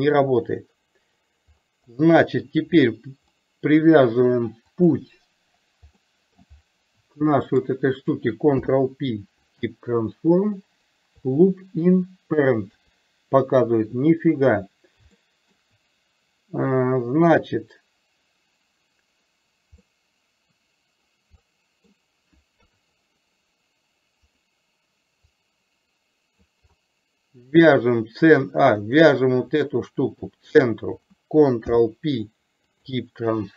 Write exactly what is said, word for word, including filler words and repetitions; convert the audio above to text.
не работает. Значит, теперь привязываем путь к нашей вот этой штуке Control-P, тип Transform, Loop in Parent. Показывает, нифига. А, значит, вяжем, цен, а, вяжем вот эту штуку к центру Control-P, тип Transform.